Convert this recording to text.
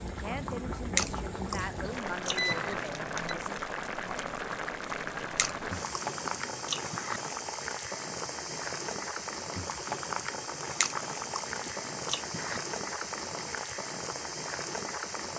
And didn't you mention that own memory over there, Mars?